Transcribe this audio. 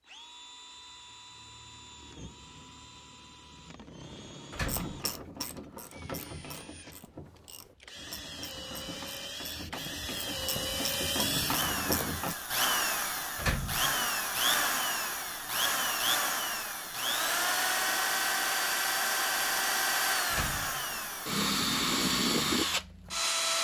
(no speech)